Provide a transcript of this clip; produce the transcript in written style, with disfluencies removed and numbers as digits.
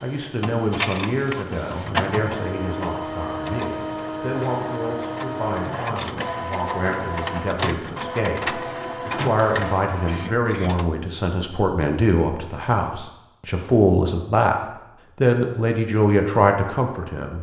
I used to know him some years ago, and I dare say he has not forgotten me. Though while the girls were buying flowers, Bob Brampton was endeavoring to escape, the squire invited him very warmly to send his portmanteau up to the house. Such a fool as that! Then Lady Julia tried to comfort him,